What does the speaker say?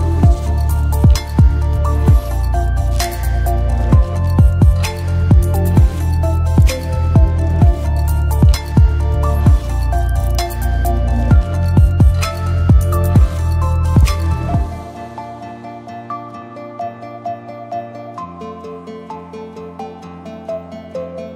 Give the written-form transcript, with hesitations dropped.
(no speech)